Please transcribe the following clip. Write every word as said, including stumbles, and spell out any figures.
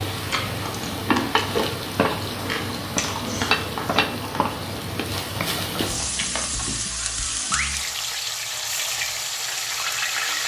(no speech)